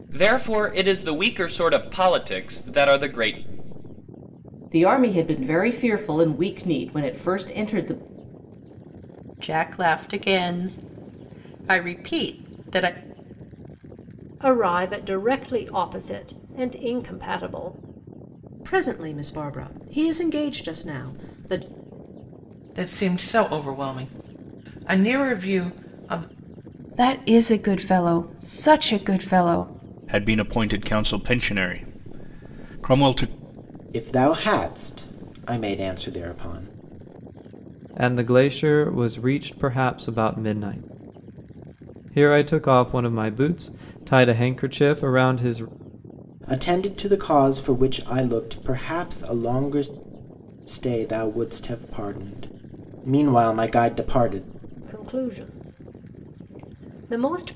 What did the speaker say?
Therefore it is the weaker sort of politics that are the great. The army had been very fearful and weak-kneed when it first entered the... Jack laughed again. I repeat that I arrive at directly opposite and incompatible. Presently, Miss Barbara. He is engaged just now. That seemed so overwhelming. A nearer view of... That is a good fellow. Such a good fellow. Had been appointed council pensionary. Cromwell took... If thou hadst, I made answer thereupon. And the glacier was reached perhaps about midnight. Here I took off one of my boots, tied a handkerchief around his... Attended to the cause for which I looked, perhaps a longer stay thou wouldst have pardoned. Meanwhile my guide departed. Conclusions. The most